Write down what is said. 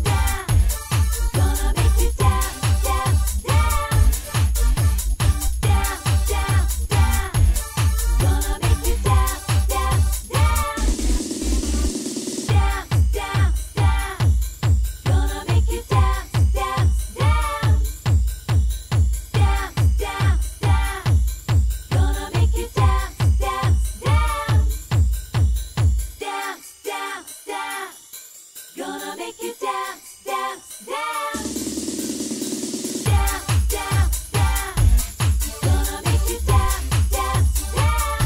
(no speech)